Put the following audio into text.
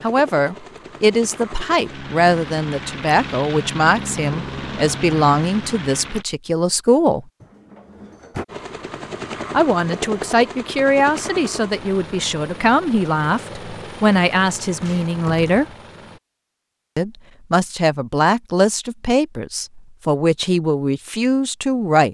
However, it is the pipe rather than the tobacco which marks him as belonging to this particular school. I wanted to excite your curiosity so that you would be sure to come, he laughed, when I asked his meaning later. Must have a black list of papers for which he will refuse to write.